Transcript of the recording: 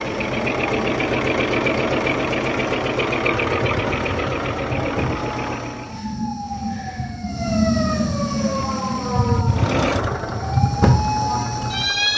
(no speech)